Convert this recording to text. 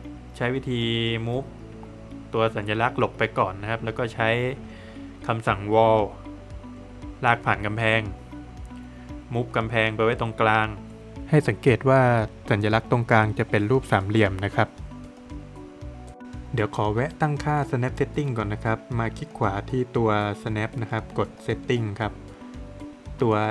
ใช้วิธี move ตัวสัญลักษณ์หลบไปก่อนนะครับแล้วก็ใช้คำสั่ง wall ลากผ่านกำแพง move กำแพงไปไว้ตรงกลางให้สังเกตว่าสัญลักษณ์ตรงกลางจะเป็นรูปสามเหลี่ยมนะครับเดี๋ยวขอแวะตั้งค่า snap setting ก่อนนะครับมาคลิกขวาที่ตัว snap นะครับกด setting ครับตัว